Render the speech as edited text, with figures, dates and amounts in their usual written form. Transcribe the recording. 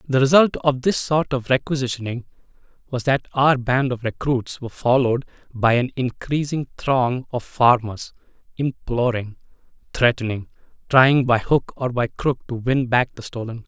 The result of this sort of requisitioning was that our band of recruits were followed by an increasing throng of farmers, imploring, threatening, trying by hook or by crook to win back the stolen